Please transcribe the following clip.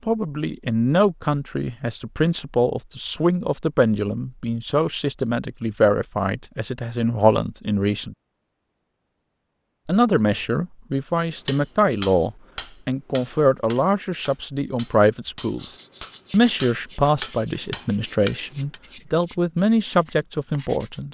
Probably in no country has the principle of the swing of the pendulum been so systematically verified as it has in Holland in recent. Another measure revised the Mackay Law and conferred a larger subsidy on private schools. Measures passed by this administration dealt with many subjects of importance,